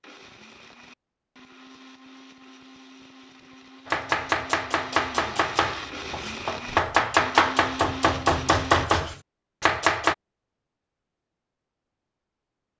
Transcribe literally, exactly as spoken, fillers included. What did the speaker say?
(no speech)